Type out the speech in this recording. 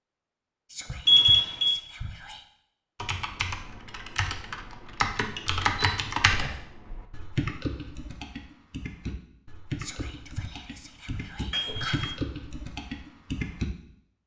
(no speech)